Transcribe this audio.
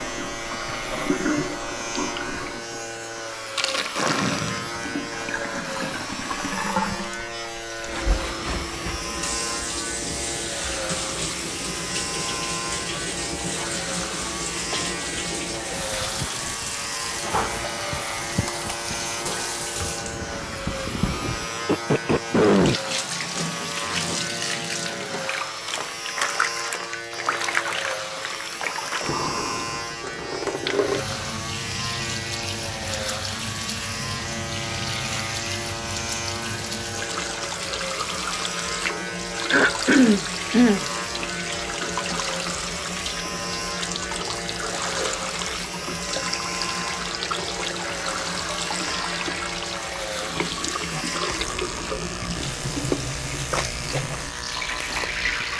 (no speech)